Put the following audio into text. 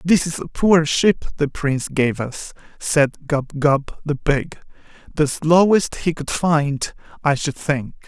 "This is a poor ship the prince gave us," said Gub Gub the pig. "The slowest he could find, I should think."